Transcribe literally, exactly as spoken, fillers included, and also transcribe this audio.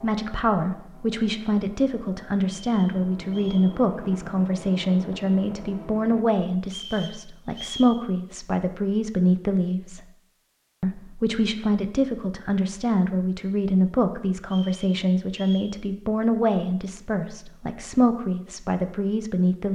magic power, which we should find it difficult to understand were we to read in a book these conversations which are made to be borne away and dispersed, like smoke wreaths by the breeze beneath the leaves. Which we should find it difficult to understand were we to read in a book these conversations which are made to be borne away and dispersed, like smoke wreaths by the breeze beneath the leaves.